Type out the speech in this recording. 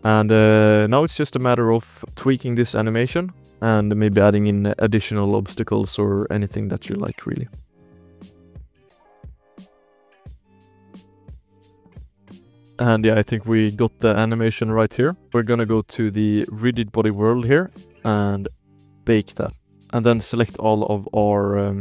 And now it's just a matter of tweaking this animation and maybe adding in additional obstacles or anything that you like, really. And yeah, I think we got the animation right here. We're gonna go to the rigid body world here and bake that. And then select all of our